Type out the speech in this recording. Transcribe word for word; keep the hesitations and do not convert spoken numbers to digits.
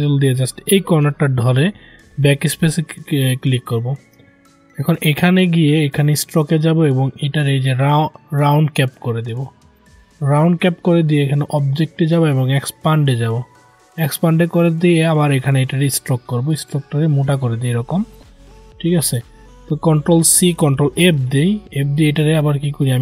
দিয়ে জাস্ট এই কর্নারটা ধরে ব্যাক স্পেসে ক্লিক করব। এখন এখানে গিয়ে এখানে স্ট্রোকে যাব এবং এটার এই যে রাউন্ড ক্যাপ করে দেব। রাউন্ড ক্যাপ করে দিয়ে এখানে অবজেক্টে যাব এবং এক্সপান্ডে যাব। এক্সপান্ডে করে দিয়ে আবার এখানে এটার স্ট্রোক করব, স্ট্রোকটাকে মোটা করে দিই এরকম, ঠিক আছে। তো কন্ট্রোল সি কন্ট্রোল এফ দেই, এফ দিয়ে এটারে আবার কি করি আমি